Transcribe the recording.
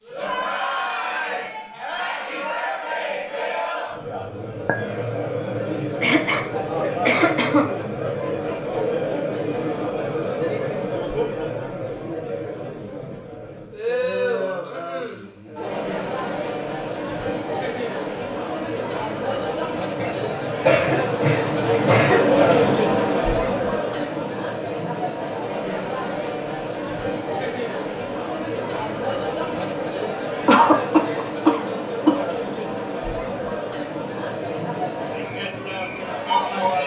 (no speech)